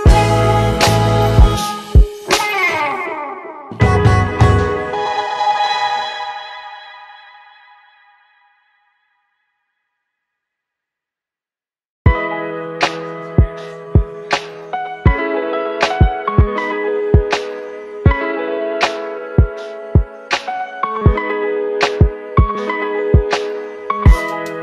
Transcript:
(no speech)